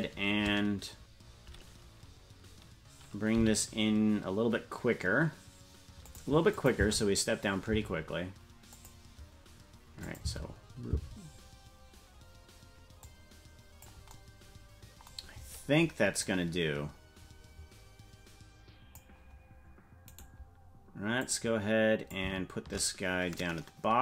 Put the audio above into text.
and bring this in a little bit quicker. So we step down pretty quickly. Alright, so... I think that's going to do. Let's go ahead and put this guy down at the bottom.